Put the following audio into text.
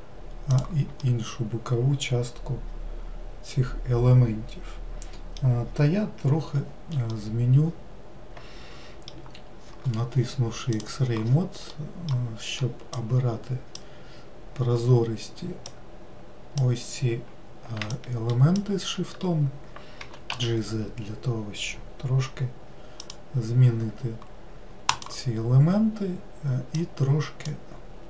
і іншу бокову частку цих елементів. Та я трохи зміню, натиснувши X-Ray Mode, щоб обирати прозорості ось ці елементи з шифтом GZ, для того, щоб трошки змінити ці елементи і трошки